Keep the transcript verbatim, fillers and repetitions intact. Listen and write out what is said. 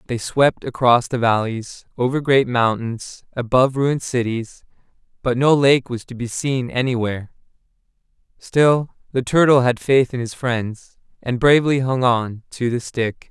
They swept across the valleys, over great mountains, above ruined cities, but no lake was to be seen anywhere. Still, the turtle had faith in his friends, and bravely hung on to the stick.